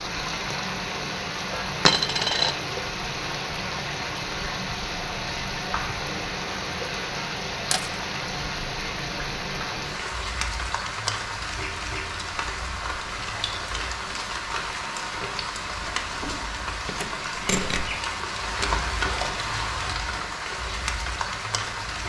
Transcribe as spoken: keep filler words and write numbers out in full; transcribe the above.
(no speech)